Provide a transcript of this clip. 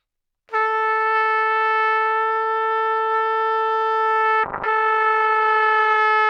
(no speech)